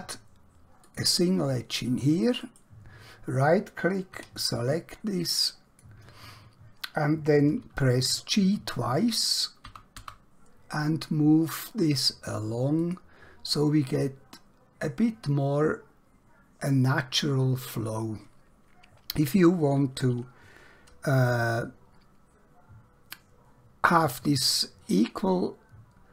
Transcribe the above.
a single edge in here, right click, select this, and then press G twice and move this along so we get a bit more a natural flow. If you want to have this equal